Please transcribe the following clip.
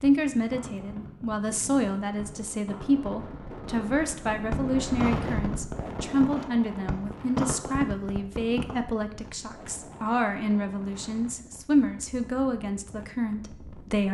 Thinkers meditated, while the soil, that is to say the people, traversed by revolutionary currents, trembled under them with indescribably vague epileptic shocks, are, in revolutions, swimmers who go against the current.